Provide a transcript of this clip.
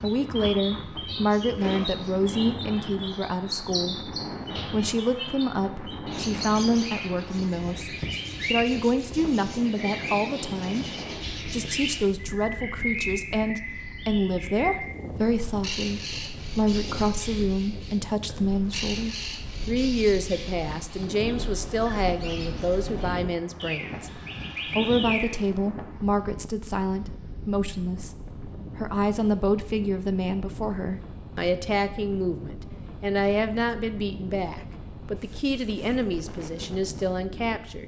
A week later, Margaret learned that Rosie and Katie were out of school. When she looked them up, she found them at work in the mills. "But are you going to do nothing but that all the time? Just teach those dreadful creatures and live there?" Very softly, Margaret crossed the room and touched the man on the shoulder. 3 years had passed, and James was still haggling with those who buy men's brains. Over by the table, Margaret stood silent, motionless, her eyes on the bowed figure of the man before her. My attacking movement, and I have not been beaten back. But the key to the enemy's position is still uncaptured.